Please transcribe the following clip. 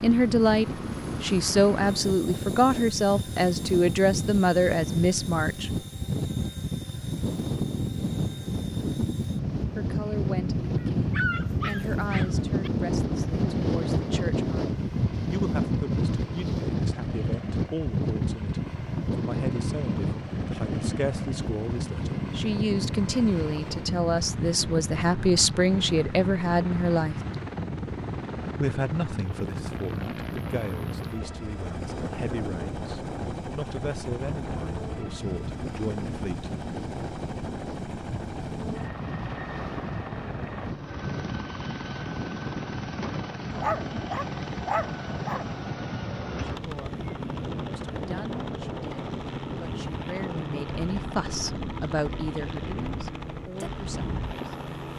In her delight, she so absolutely forgot herself as to address the mother as Miss March. Her color went and her eyes turned restlessly towards the church mine. You will have the goodness to communicate this happy event to all the lords in it, for my head is so indifferent that I can scarcely scrawl this letter. She used continually to tell us this was the happiest spring she had ever had in her life. We have had nothing for this fortnight but gales of easterly winds and heavy rains. Not a vessel of any kind or sort will join the fleet. But she rarely made any fuss about either her doings or her sufferings.